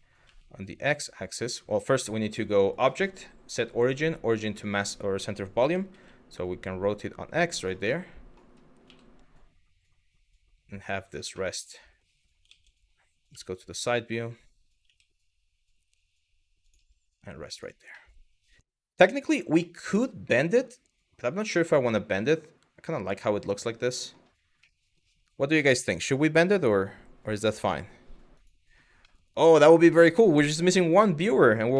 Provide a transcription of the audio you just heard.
On the x-axis, well, first we need to go object, set origin to mass or center of volume. So we can rotate on X right there and have this rest. Let's go to the side view and rest right there. Technically, we could bend it, but I'm not sure if I want to bend it. I kind of like how it looks like this. What do you guys think? Should we bend it or is that fine? Oh, that would be very cool. We're just missing one viewer and we'll